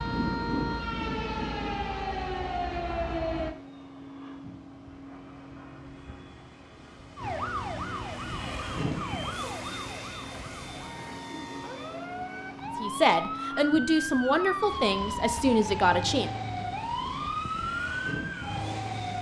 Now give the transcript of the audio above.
He said, and would do some wonderful things as soon as it got a chance.